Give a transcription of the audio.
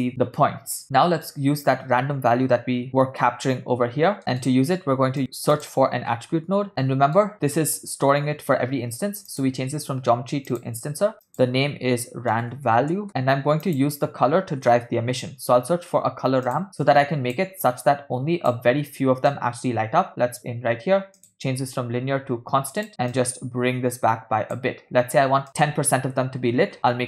the points. Now let's use that random value that we were capturing over here. And to use it, we're going to search for an attribute node. And remember, this is storing it for every instance. So we change this from geometry to instancer. The name is rand value, and I'm going to use the color to drive the emission. So I'll search for a color ramp so that I can make it such that only a very few of them actually light up. Let's in right here, change this from linear to constant and just bring this back by a bit. Let's say I want 10% of them to be lit. I'll make